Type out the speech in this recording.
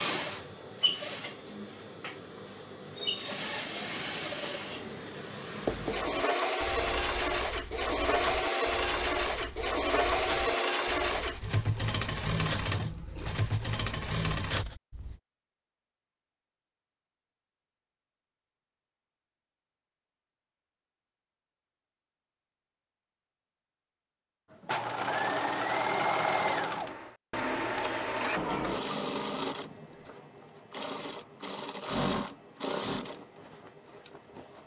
(no speech)